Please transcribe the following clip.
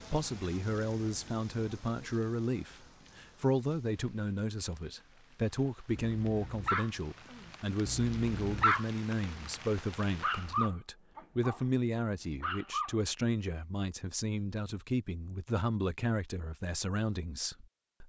Possibly her elders found her departure a relief, for although they took no notice of it, their talk became more confidential and was soon mingled with many names, both of rank and note, with a familiarity which to a stranger might have seemed out of keeping with the humbler character of their surroundings.